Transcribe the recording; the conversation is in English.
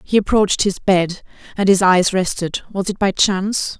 He approached his bed, and his eyes rested. Was it by chance?